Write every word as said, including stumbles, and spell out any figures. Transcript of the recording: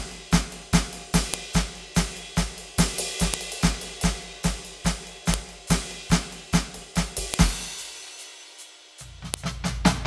(no speech)